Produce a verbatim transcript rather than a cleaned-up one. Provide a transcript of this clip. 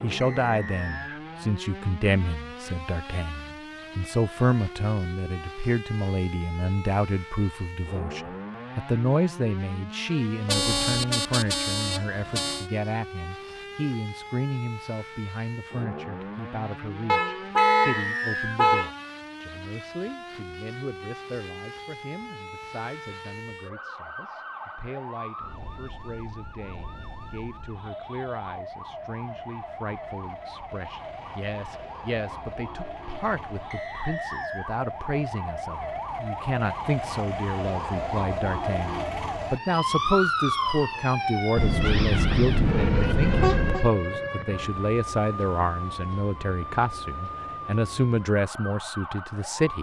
"He shall die, then, since you condemn him," said D'Artagnan, in so firm a tone that it appeared to Milady an undoubted proof of devotion. At the noise they made, she in overturning the furniture in her efforts to get at him, he in screening himself behind the furniture to keep out of her reach, Kitty opened the door. Generously? To men who had risked their lives for him, and besides had done him a great service? The pale light of the first rays of day gave to her clear eyes a strangely frightful expression. "Yes, yes, but they took part with the princes without appraising us of it." "You cannot think so, dear love," replied D'Artagnan. "But now suppose this poor Count de Wardes were less guilty than you think. Suppose that they should lay aside their arms and military costume, and assume a dress more suited to the city.